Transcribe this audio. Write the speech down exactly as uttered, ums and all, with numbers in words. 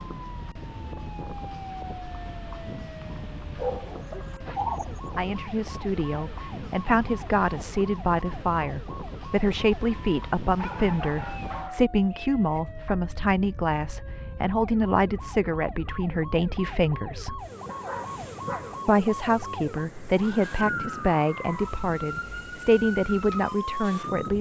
I entered his studio and found his goddess seated by the fire, with her shapely feet up on the fender, sipping kümmel from a tiny glass and holding a lighted cigarette between her dainty fingers. By his housekeeper that he had packed his bag and departed, stating that he would not return for at least